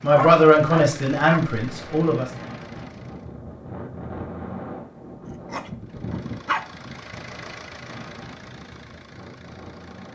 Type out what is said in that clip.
My brother and Coniston and Prince, all of us.